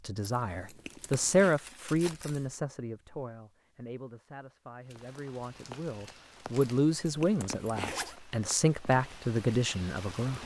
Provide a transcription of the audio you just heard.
to desire. The seraph, freed from the necessity of toil, and able to satisfy his every want at will, would lose his wings at last, and sink back to the condition of a grub.